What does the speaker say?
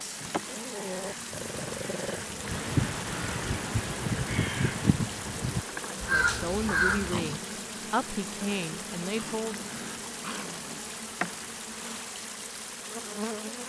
So in the woody rain, up he came and laid hold.